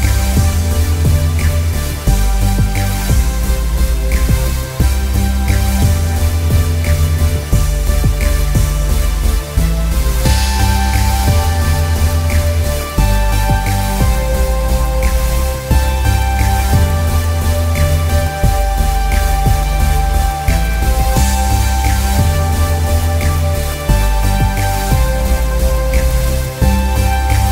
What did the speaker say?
(no speech)